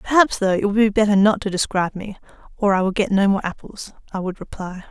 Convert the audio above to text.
Perhaps, though, it would be better not to describe me, or I will get no more apples, I would reply.